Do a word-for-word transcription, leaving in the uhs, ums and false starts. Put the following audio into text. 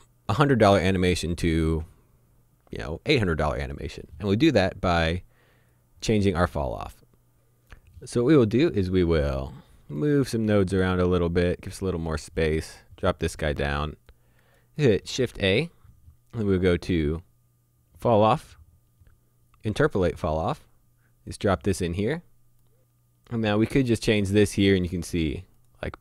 one hundred dollar animation to, you know, eight hundred dollar animation. And we do that by changing our fall off. So what we will do is we will move some nodes around a little bit, give us a little more space, drop this guy down, hit Shift A, and we'll go to fall off, interpolate fall off. Just drop this in here. And now we could just change this here, and you can see like